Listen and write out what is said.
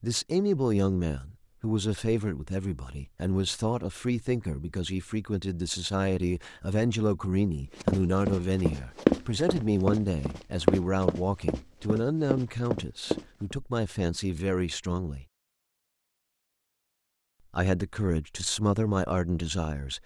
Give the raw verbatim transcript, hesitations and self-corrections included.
This amiable young man, who was a favorite with everybody and was thought a free thinker because he frequented the society of Angelo Carini and Leonardo Venier, presented me one day, as we were out walking, to an unknown countess who took my fancy very strongly. I had the courage to smother my ardent desires